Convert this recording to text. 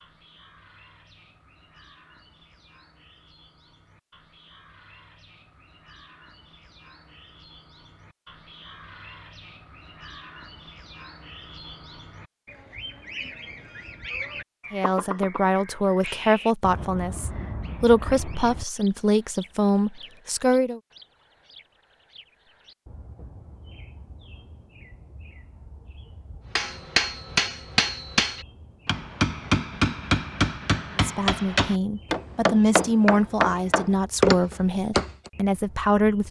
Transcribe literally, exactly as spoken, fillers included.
Details of their bridal tour with careful thoughtfulness. Little crisp puffs and flakes of foam scurried over. Spasm of pain, but the misty, mournful eyes did not swerve from his, and as if powdered with